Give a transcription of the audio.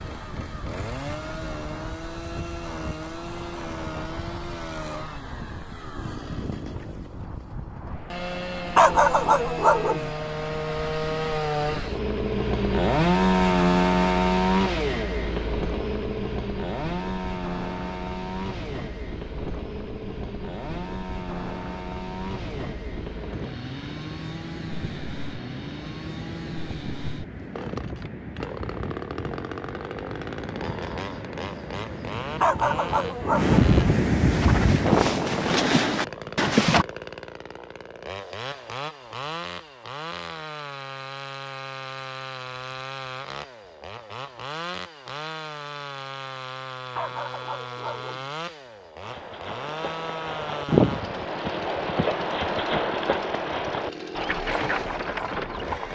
(no speech)